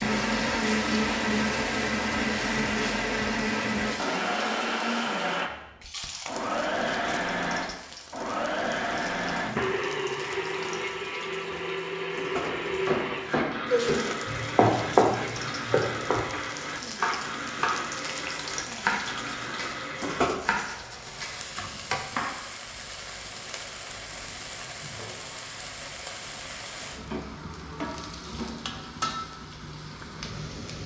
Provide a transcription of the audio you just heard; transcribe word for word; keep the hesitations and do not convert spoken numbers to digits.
(no speech)